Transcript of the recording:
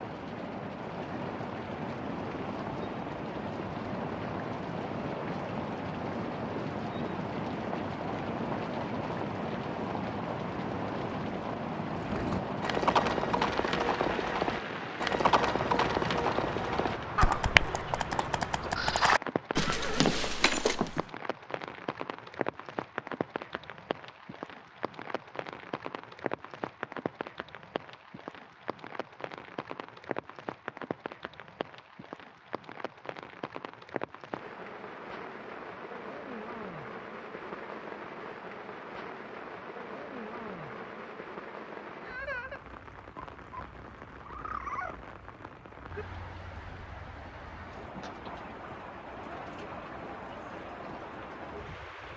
(no speech)